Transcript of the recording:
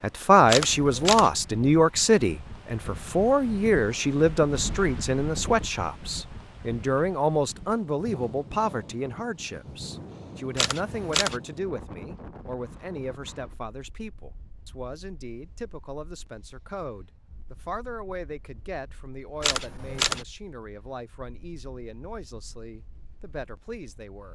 At 5, she was lost in New York City, and for 4 years she lived on the streets and in the sweatshops, enduring almost unbelievable poverty and hardships. She would have nothing whatever to do with me, or with any of her stepfather's people. This was indeed typical of the Spencer Code. The farther away they could get from the oil that made the machinery of life run easily and noiselessly, the better pleased they were.